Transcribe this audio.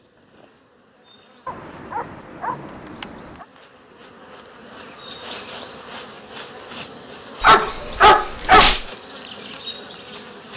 (no speech)